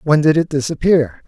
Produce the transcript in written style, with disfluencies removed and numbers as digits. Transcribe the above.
When did it disappear?